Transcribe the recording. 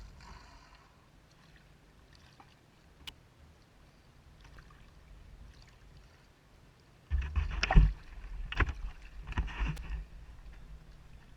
(no speech)